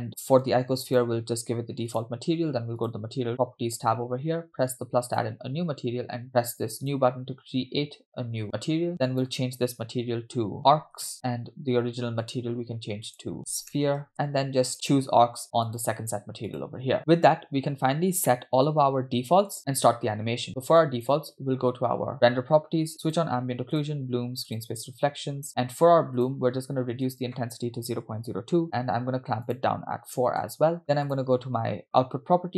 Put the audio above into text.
And for the icosphere, we'll just give it the default material. Then we'll go to the material properties tab over here, press the plus to add in a new material, and press this new button to create a new material. Then we'll change this material to arcs, and the original material we can change to sphere, and then just choose arcs on the second set material over here. With that, we can finally set all of our defaults and start the animation. So for our defaults, we'll go to our render properties, switch on ambient occlusion, bloom, screen space reflections, and for our bloom, we're just going to reduce the intensity to 0.02, and I'm going to clamp it down at 4 as well. Then I'm going to go to my output property